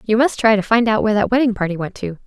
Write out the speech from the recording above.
You must try to find out where that wedding party went to.